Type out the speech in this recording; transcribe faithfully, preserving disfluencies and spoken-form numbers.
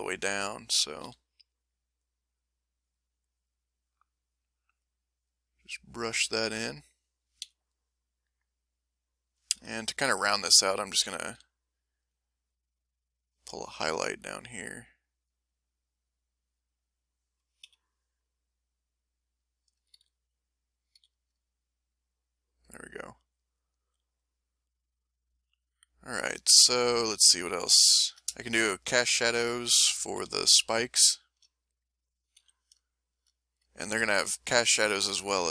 the way down, so just brush that in. And to kind of round this out, I'm just going to pull a highlight down here. There we go. Alright, so let's see what else. I can do cast shadows for the spikes. And they're going to have cast shadows as well